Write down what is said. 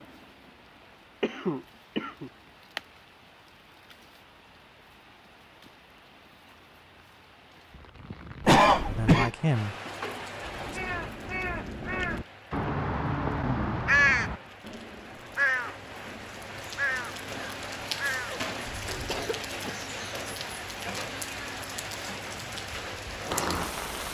Then like him.